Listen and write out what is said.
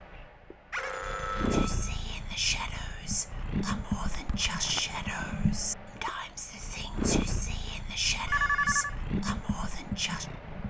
To see in the shadows are more than just shadows. Sometimes the things you see in the shadows are more than just